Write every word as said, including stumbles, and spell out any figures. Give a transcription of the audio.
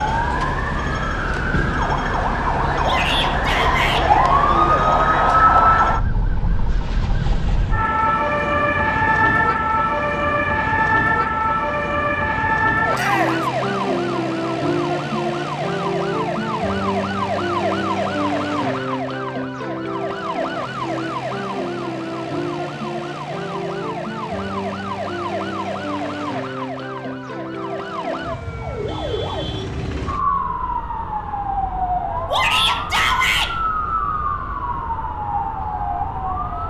(no speech)